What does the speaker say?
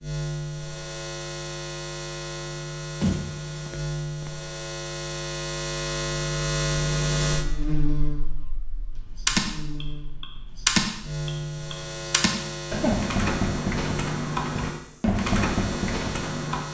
(no speech)